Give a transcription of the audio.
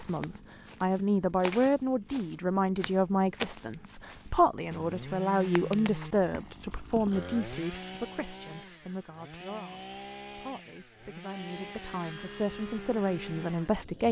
month, I have neither by word nor deed reminded you of my existence, partly in order to allow you undisturbed to perform the duty of a Christian in regard to your art, partly because I needed the time for certain considerations and investigations